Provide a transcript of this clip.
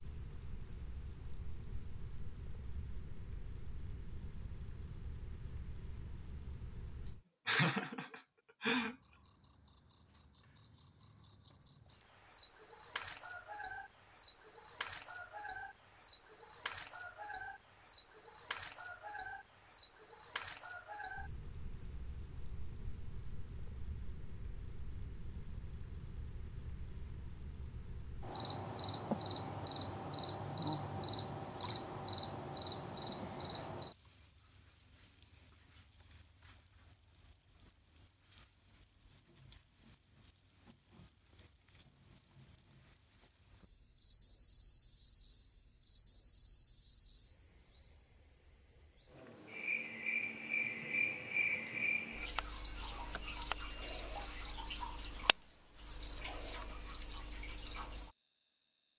(no speech)